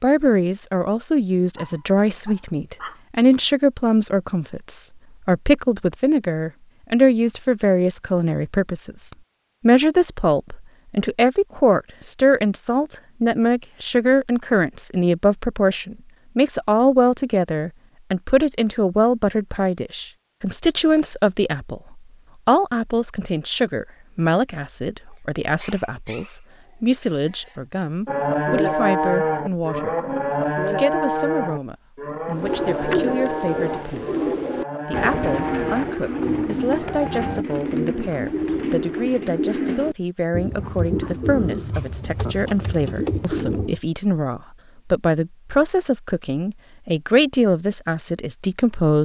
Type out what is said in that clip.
Barberries are also used as a dry sweetmeat and in sugar plums or comfits, are pickled with vinegar, and are used for various culinary purposes. Measure this pulp, and to every quart stir in salt, nutmeg, sugar, and currants in the above proportion. Mix all well together and put it into a well-buttered pie dish. Constituents of the apple. All apples contain sugar, malic acid, or the acid of apples, mucilage, or gum, woody fiber, and water, together with some aroma, on which their peculiar flavor depends. The apple, uncooked, is less digestible than the pear, the degree of digestibility varying according to the firmness of its texture and flavor, wholesome if eaten raw, but by the process of cooking, a great deal of this acid is decomposed